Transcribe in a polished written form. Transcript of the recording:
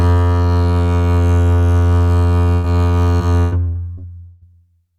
(no speech)